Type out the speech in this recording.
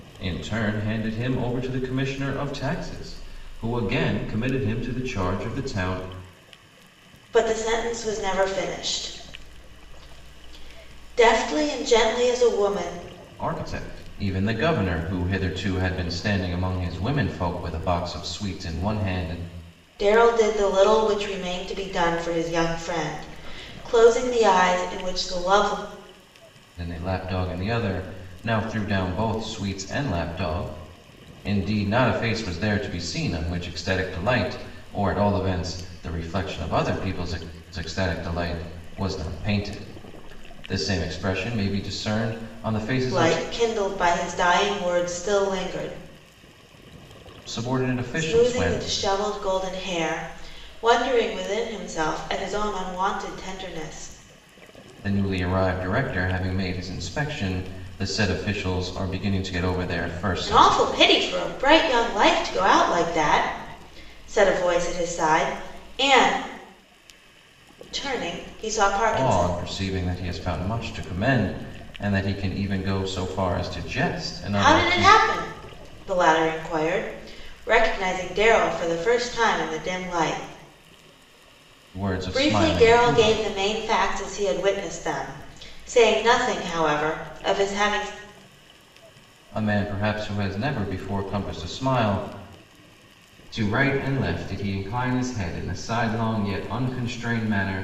in turn handed him over to the commissioner of taxes, who again committed him to the charge of the town. But the sentence was never finished. Deftly and gently as a woman, architect, even the governor, who hitherto had been standing among his womenfolk with a box of sweets in one hand, Darrell did the little which remained to be done for his young friend, closing the eyes in which the love and a lapdog in the other now threw down both sweets and lapdog. Indeed, not a face was there to be seen on which ecstatic delight, or at all events the reflection of other people's ecstatic delight, was not painted. The same expression may be discerned on the faces light kindled by his dying words still lingered. Subordinate officials smoothing the disheveled golden hair, wondering within himself at his own unwonted tenderness. The newly arrived director having made his inspection, the said officials are beginning to get over their first... An awful pity for a bright young life to go out like that, said a voice at his side, and, turning, he saw Parkinson. All, perceiving that he has found much to commend, and that he can even go so far as to jest. How did it happen? The latter inquired, recognizing Darrell for the first time in the dim light. Words of briefly, Darrell gave the main facts as he had witnessed them, saying nothing, however, of his having... A man perhaps who has never before compassed a smile. To right and left did he incline his head in a sidelong yet unconstrained manner,